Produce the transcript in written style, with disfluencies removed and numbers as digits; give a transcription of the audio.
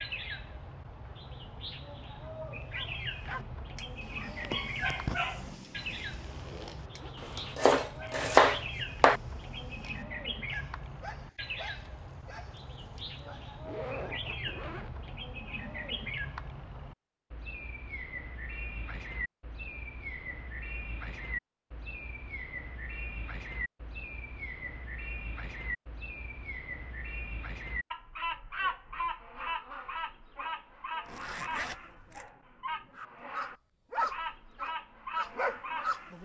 (no speech)